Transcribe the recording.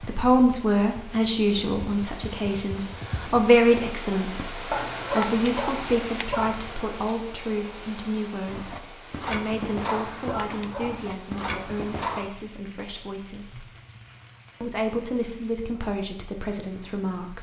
The poems were, as usual on such occasions, of varied excellence, as the youthful speakers tried to put old truths into new words, and made them forceful by the enthusiasm of their earnest faces and fresh voices. I was able to listen with composure to the President's remarks.